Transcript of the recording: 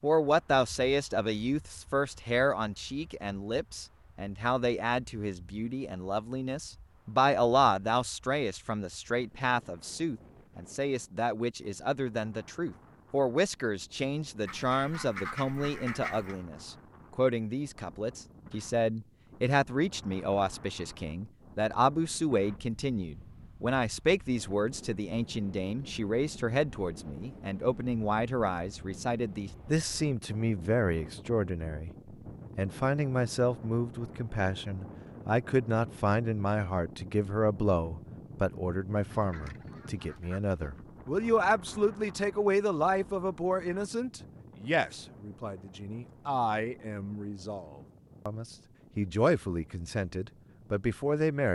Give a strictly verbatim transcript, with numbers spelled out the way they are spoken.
For what thou sayest of a youth's first hair on cheek and lips, and how they add to his beauty and loveliness, by Allah thou strayest from the straight path of sooth, and sayest that which is other than the truth. For whiskers change the charms of the comely into ugliness. Quoting these couplets, he said, It hath reached me, O auspicious king, that Abu Suwaid continued, When I spake these words to the ancient dame, she raised her head towards me, and opening wide her eyes, recited these. This seemed to me very extraordinary, and finding myself moved with compassion, I could not find in my heart to give her a blow, but ordered my farmer to get me another. Will you absolutely take away the life of a poor innocent? Yes, replied the genie, I am resolved. Promised. He joyfully consented, but before they married,